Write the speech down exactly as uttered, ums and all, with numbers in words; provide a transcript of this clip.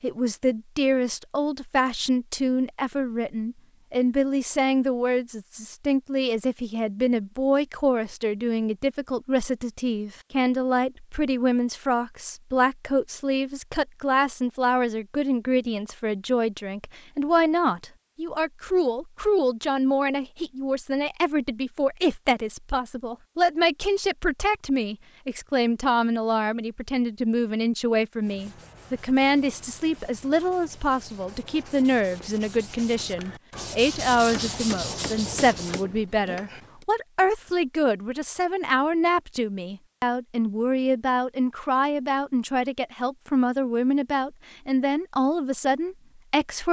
It was the dearest old fashioned tune ever written, and Billy sang the words as distinctly as if he had been a boy chorister doing a difficult recitative. Candlelight, pretty women's frocks, black coat sleeves, cut glass and flowers are good ingredients for a joy drink, and why not? "You are cruel, cruel, John Moore, and I hate you worse than I ever did before, if that is possible." "Let my kinship protect me!" exclaimed Tom in alarm, and he pretended to move an inch away from me. "The command is to sleep as little as possible to keep the nerves in a good condition. Eight hours at the most, and seven would be better." What earthly good would a seven-hour nap do me? Out and worry about and cry about and try to get help from other women about, and then all of a sudden X for